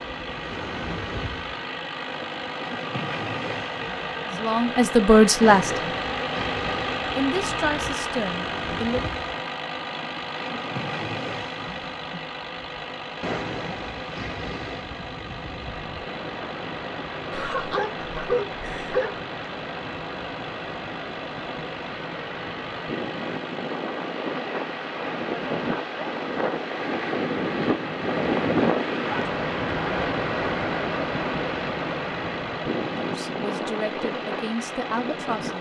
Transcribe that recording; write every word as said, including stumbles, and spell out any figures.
As long as the birds last. In this star system, the living was directed against the albatrosses.